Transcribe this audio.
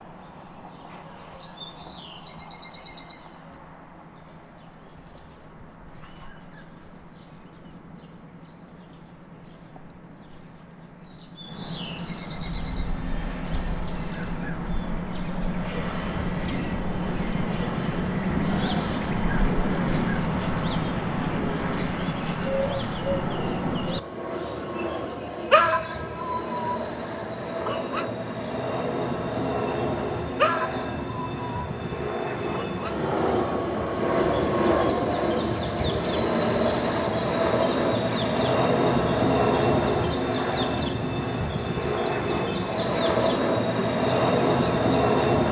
(no speech)